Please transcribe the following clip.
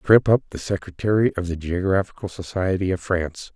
Pripop, the Secretary of the Geographical Society of France.